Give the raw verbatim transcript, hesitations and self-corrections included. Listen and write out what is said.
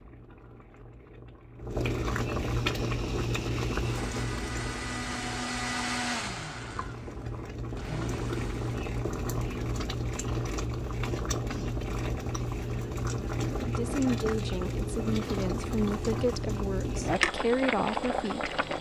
Disengaging insignificance from the thicket of words, carried off her feet,